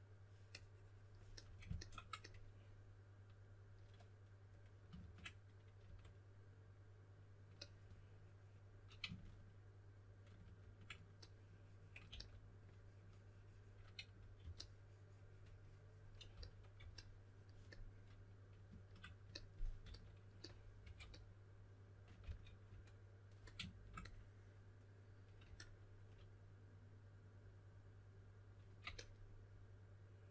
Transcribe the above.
(no speech)